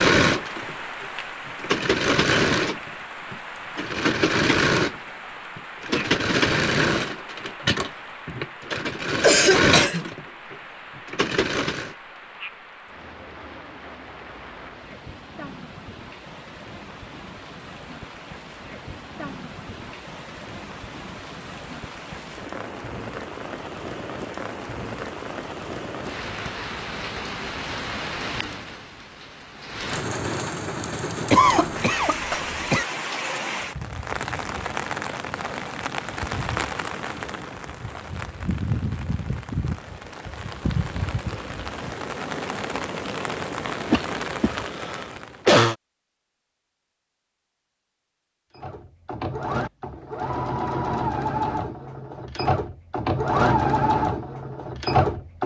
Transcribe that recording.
(no speech)